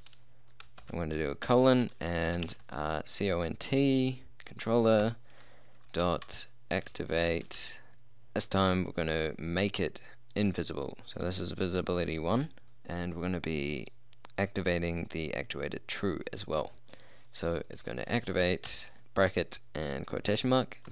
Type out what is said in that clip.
I'm going to do a colon and cont controller dot activate. This time we're going to make it invisible. So this is visibility 1, and we're going to be activating the actuator true as well. So it's going to activate bracket and quotation mark,